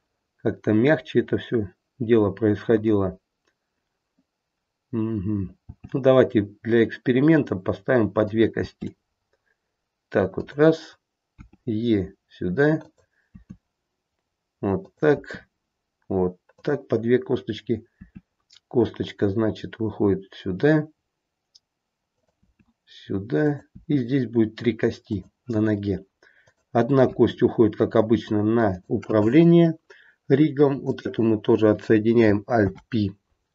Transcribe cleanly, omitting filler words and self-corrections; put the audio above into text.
как-то мягче это все дело происходило. Ну, давайте для эксперимента поставим по 2 кости. Так вот, раз. Е сюда. Вот так. Вот так по 2 косточки. Косточка, значит, выходит сюда. Сюда. И здесь будет 3 кости на ноге. Одна кость уходит, как обычно, на управление ригом. Вот эту мы тоже отсоединяем Alt-P.